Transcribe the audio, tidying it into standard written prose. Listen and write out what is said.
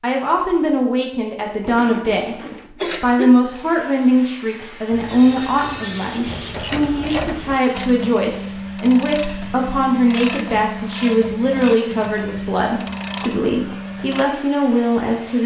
I have often been awakened at the dawn of day by the most heartrending shrieks of an own aunt of mine, whom he used to tie up to a joist and whip upon her naked back till she was literally covered with blood. He left no will as to